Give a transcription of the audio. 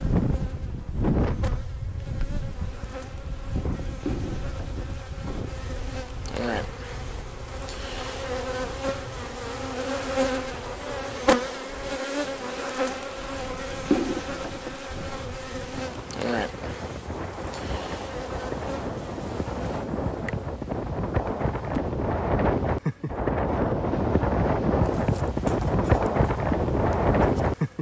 All right. All right.